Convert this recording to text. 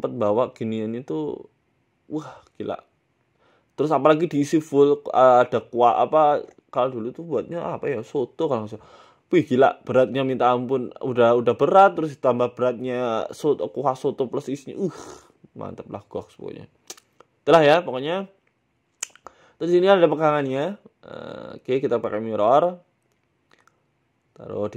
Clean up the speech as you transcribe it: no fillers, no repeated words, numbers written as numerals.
bawa ginian itu wah gila. Terus apalagi diisi full ada kuah apa, kalau dulu tuh buatnya apa ya, soto kalau nggak salah. Wih gila, beratnya minta ampun, udah berat terus ditambah beratnya soto, kuah soto plus isinya. Mantap lah goks pokoknya. Itulah ya pokoknya. Terus ini ada pegangannya. Oke, kita pakai mirror. Taruh di